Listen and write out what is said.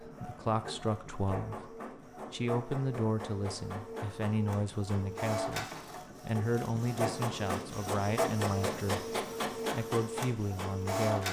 The clock struck 12. She opened the door to listen if any noise was in the castle, and heard only distant shouts of riot and laughter echoed feebly along the gallery.